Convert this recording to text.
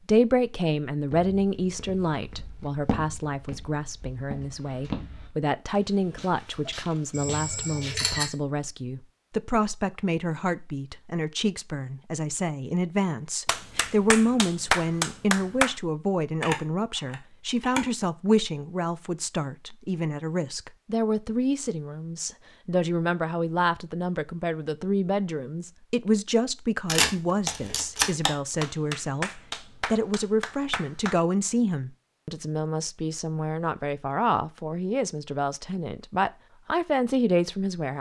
Daybreak came and the reddening eastern light, while her past life was grasping her in this way, with that tightening clutch which comes in the last moments of possible rescue. The prospect made her heart beat and her cheeks burn, as I say, in advance. There were moments when, in her wish to avoid an open rupture, she found herself wishing Ralph would start, even at a risk. There were 3 sitting rooms. Don't you remember how we laughed at the number compared with the 3 bedrooms? It was just because he was this, Isabel said to herself, that it was a refreshment to go and see him. Its mill must be somewhere not very far off, for he is Mr. Bell's tenant, but I fancy he dates from his warehouse.